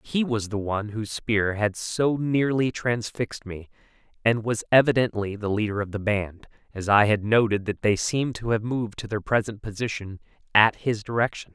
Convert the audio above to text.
He was the one whose spear had so nearly transfixed me, and was evidently the leader of the band, as I had noted that they seemed to have moved to their present position at his direction.